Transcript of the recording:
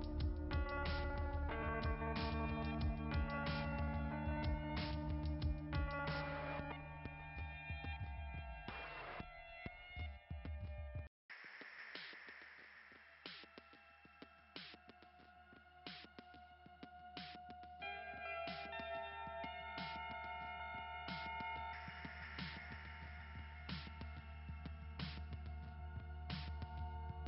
(no speech)